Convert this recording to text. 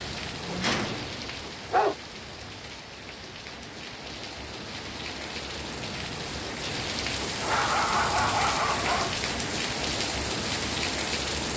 (no speech)